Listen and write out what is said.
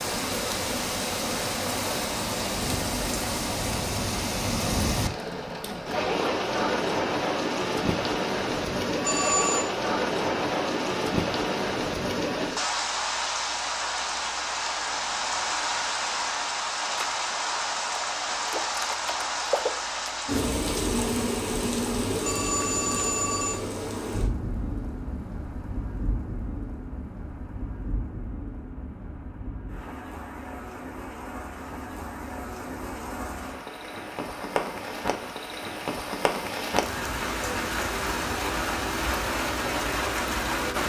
(no speech)